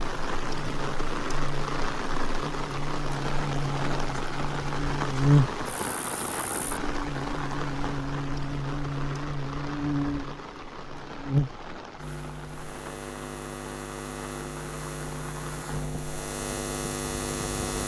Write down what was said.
(no speech)